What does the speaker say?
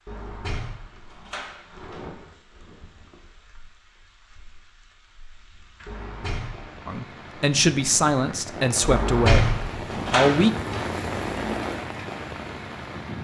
And should be silenced and swept away. All week